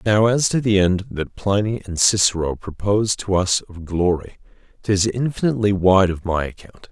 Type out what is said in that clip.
Now as to the end that Pliny and Cicero propose to us of glory, 'tis infinitely wide of my account,